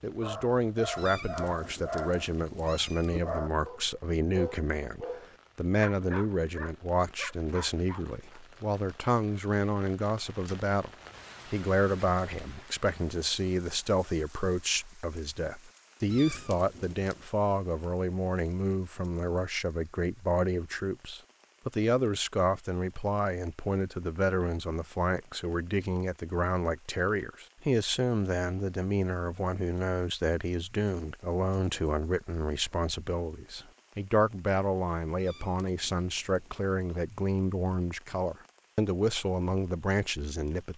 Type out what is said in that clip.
It was during this rapid march that the regiment lost many of the marks of a new command. The men of the new regiment watched and listened eagerly, while their tongues ran on in gossip of the battle. He glared about him, expecting to see the stealthy approach of his death. The youth thought the damp fog of early morning moved from the rush of a great body of troops, but the others scoffed in reply and pointed to the veterans on the flanks who were digging at the ground like terriers. He assumed then the demeanor of one who knows that he is doomed alone to unwritten responsibilities. A dark battle line lay upon a sun-struck clearing that gleamed orange color, and a whistle among the branches and nip at